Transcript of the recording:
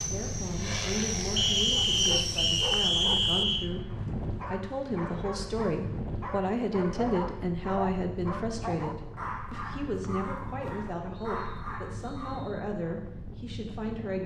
I told him the whole story, what I had intended and how I had been frustrated. He was never quite without a hope that somehow or other he should find her again.